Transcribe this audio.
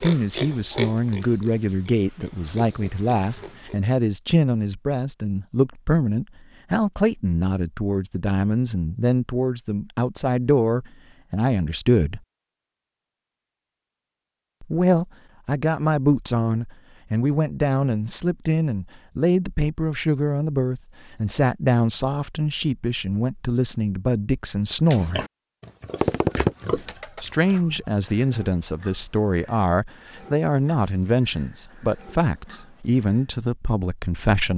soon as he was snoring a good regular gait that was likely to last, and had his chin on his breast and looked permanent, Hal Clayton nodded towards the diamonds and then towards the outside door, and I understood. Well, I got my boots on, and we went down and slipped in and laid the paper of sugar on the berth and sat down soft and sheepish and went to listening to Bud Dixon snoring. Strange as the incidents of this story are, they are not inventions, but facts, even to the public confession.